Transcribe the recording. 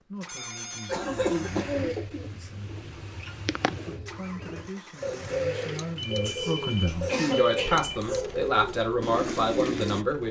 No to when you went past them, they laughed at a remark by one of the number, which